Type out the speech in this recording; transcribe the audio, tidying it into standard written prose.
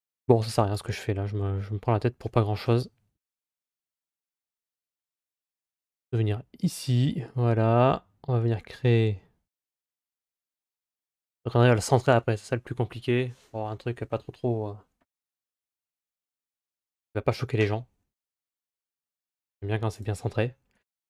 Bon, ça sert à rien ce que je fais là, je me prends la tête pour pas grand chose. Je vais venir ici, voilà. On va venir créer. Donc on arrive à le centrer après, c'est ça le plus compliqué. Pour avoir un truc pas trop. Qui va pas choquer les gens. J'aime bien quand c'est bien centré.